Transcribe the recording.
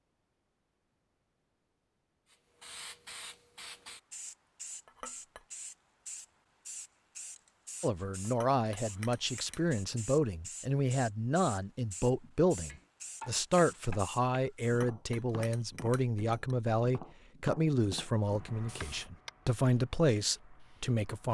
Oliver nor I had much experience in boating, and we had none in boat building. The start for the high, arid tablelands bordering the Yakima Valley cut me loose from all communication to find a place to make a farm.